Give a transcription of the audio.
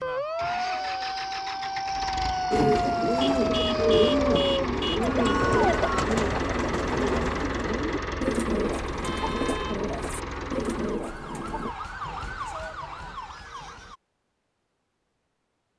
(no speech)